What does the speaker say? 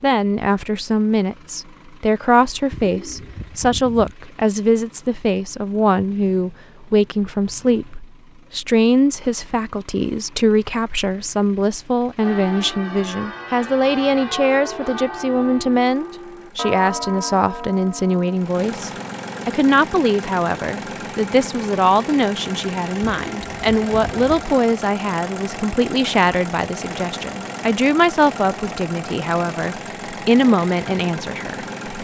Then, after some minutes, there crossed her face such a look as visits the face of one who, waking from sleep, strains his faculties to recapture some blissful and vanishing vision. "Has the lady any chairs for the gypsy woman to mend?" she asked in a soft and insinuating voice. I could not believe, however, that this was at all the notion she had in mind, and what little poise I had was completely shattered by the suggestion. I drew myself up with dignity, however, in a moment and answered her.